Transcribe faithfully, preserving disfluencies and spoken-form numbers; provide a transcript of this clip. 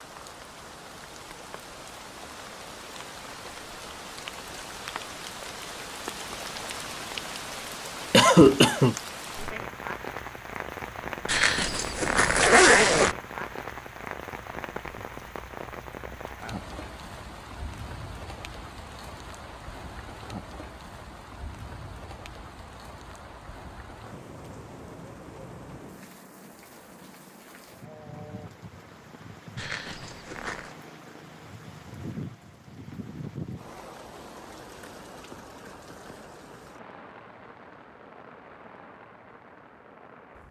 (no speech)